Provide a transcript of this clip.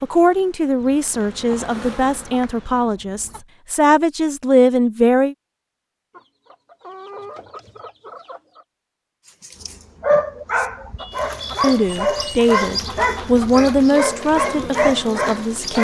According to the researches of the best anthropologists, savages live in very David was one of the most trusted officials of this kingdom.